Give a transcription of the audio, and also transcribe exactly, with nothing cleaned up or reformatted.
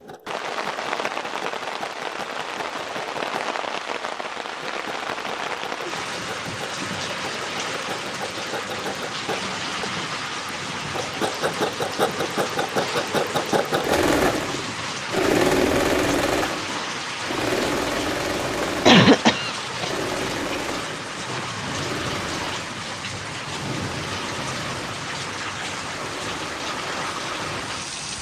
(no speech)